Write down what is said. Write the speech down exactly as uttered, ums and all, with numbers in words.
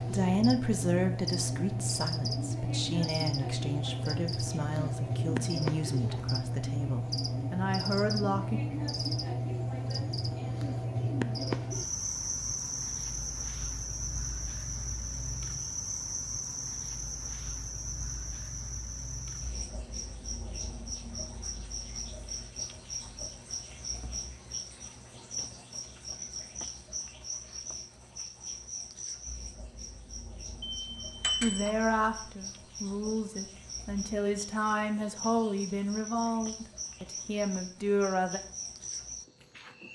Diana preserved a discreet silence, but she and Anne exchanged furtive smiles of guilty amusement across the table, and I heard locking. Thereafter rules it until his time has wholly been revolved. At him of Dura the